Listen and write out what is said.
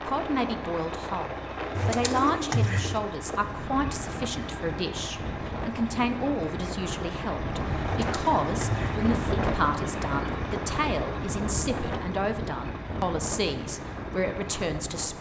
Cod may be boiled whole, but a large head and shoulders are quite sufficient for a dish, and contain all that is usually helped, because when the thick part is done, the tail is insipid and overdone, where it returns to